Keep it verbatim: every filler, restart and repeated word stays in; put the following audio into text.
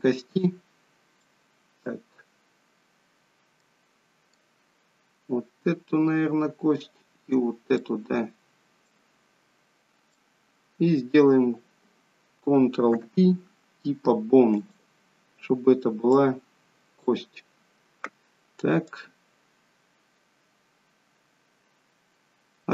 кости. Так. Вот эту, наверное, кость и вот эту, да. И сделаем контрол-P типа bone, чтобы это была кость. Так.